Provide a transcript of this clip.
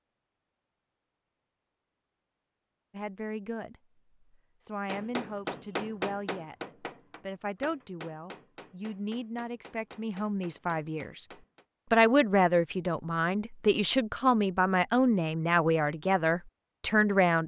had very good, so I am in hopes to do well yet. But if I don't do well, you need not expect me home these 5 years. But I would rather, if you don't mind, that you should call me by my own name now we are together." Turned round